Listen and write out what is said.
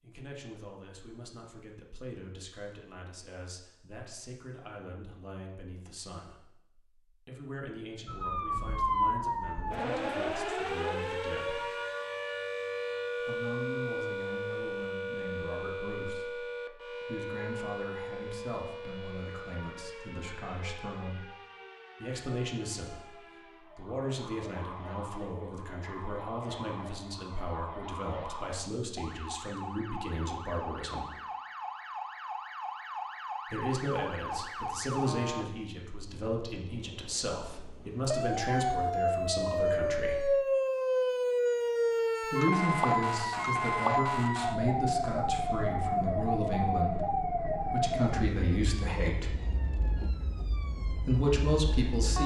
In connection with all this, we must not forget that Plato described Atlantis as that sacred island lying beneath the sun. Everywhere in the ancient world, we find the minds of men looking to the west for the realm of the dead. Among them was a young nobleman named Robert Bruce, whose grandfather had himself been one of the claimants to the Scottish throne. The explanation is simple. The waters of the Atlantic now flow over the country where all this magnificence and power were developed by slow stages from the rude beginnings of barbarism. There is no evidence that the civilization of Egypt was developed in Egypt itself. It must have been transported there from some other country. The reason for this is that Robert Bruce made the Scots free from the rule of England, which country they used to hate, and which most people see